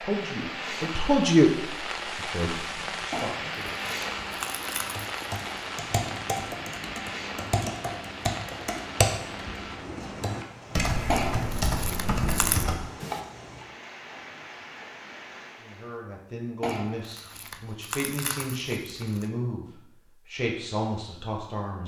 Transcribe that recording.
I told you. Okay. That thin golden mist in which faintly seen shapes seem to move. Shapes almost of tossed arms